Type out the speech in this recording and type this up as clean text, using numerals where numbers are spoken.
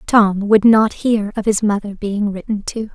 Tom would not hear of his mother being written to.